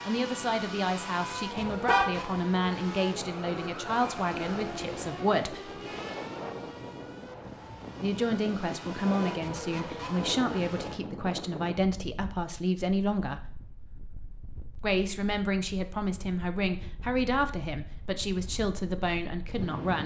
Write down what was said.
On the other side of the ice house, she came abruptly upon a man engaged in loading a child's wagon with chips of wood. The adjourned inquest will come on again soon, and we shan't be able to keep the question of identity up our sleeves any longer. Grace, remembering she had promised him her ring, hurried after him, but she was chilled to the bone and could not run.